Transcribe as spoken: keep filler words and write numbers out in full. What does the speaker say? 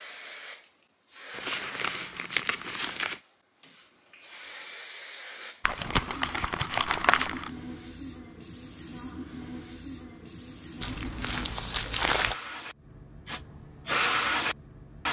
(no speech)